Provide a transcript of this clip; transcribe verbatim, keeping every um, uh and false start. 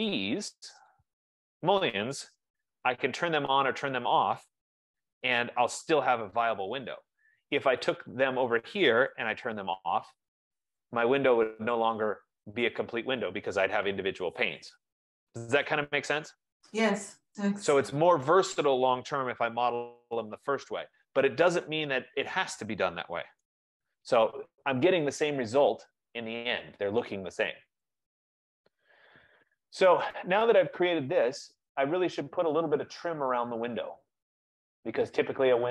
keys, mullions, I can turn them on or turn them off, and I'll still have a viable window. If I took them over here and I turned them off, my window would no longer be a complete window because I'd have individual panes. Does that kind of make sense? Yes. Thanks. So it's more versatile long-term if I model them the first way, but it doesn't mean that it has to be done that way. So I'm getting the same result in the end. They're looking the same. So now that I've created this, I really should put a little bit of trim around the window, because typically a window